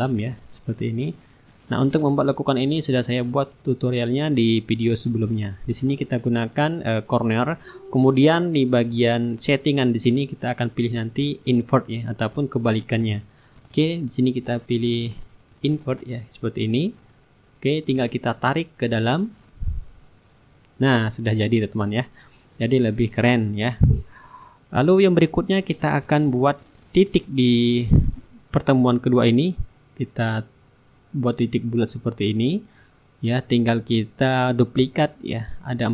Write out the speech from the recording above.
ya, seperti ini. Nah, untuk melakukan ini sudah saya buat tutorialnya di video sebelumnya. Di sini kita gunakan corner, kemudian di bagian settingan di sini kita akan pilih nanti invert ya, ataupun kebalikannya. Oke, di sini kita pilih invert ya, seperti ini. Oke, tinggal kita tarik ke dalam. Nah, sudah jadi teman-teman ya. Jadi lebih keren ya. Lalu yang berikutnya kita akan buat titik di pertemuan kedua ini. Kita buat titik bulat seperti ini ya, tinggal kita duplikat ya, ada